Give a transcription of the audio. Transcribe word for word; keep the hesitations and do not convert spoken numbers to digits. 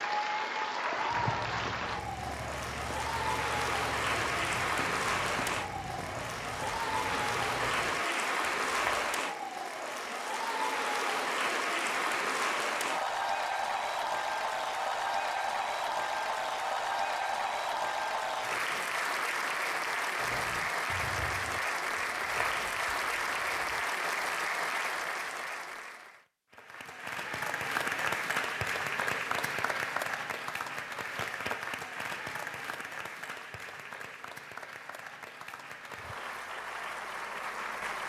(no speech)